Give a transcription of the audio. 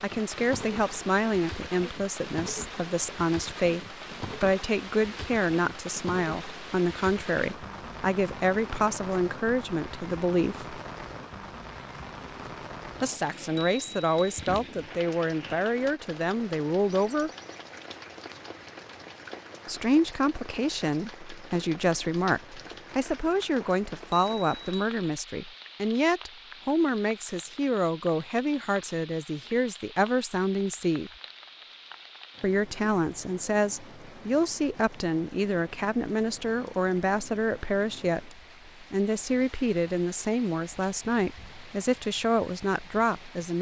I can scarcely help smiling at the implicitness of this honest faith, but I take good care not to smile. On the contrary, I give every possible encouragement to the belief. A Saxon race that always felt that they were inferior to them they ruled over? Strange complication, as you just remarked. I suppose you are going to follow up the murder mystery. And yet Homer makes his hero go heavy-hearted as he hears the ever-sounding sea for your talents, and says, "You'll see Upton either a cabinet minister or ambassador at Paris yet." And this he repeated in the same words last night, as if to show it was not dropped as a